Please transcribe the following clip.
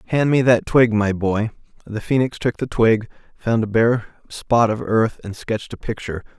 "Hand me that twig, my boy." The phoenix took the twig, found a bare spot of earth, and sketched a picture.